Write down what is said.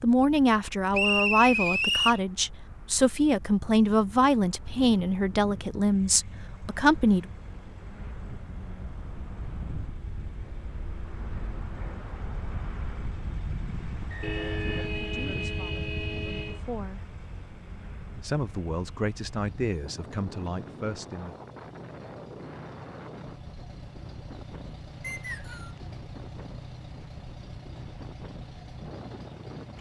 The morning after our arrival at the cottage, Sophia complained of a violent pain in her delicate limbs, accompanied before. Some of the world's greatest ideas have come to light first in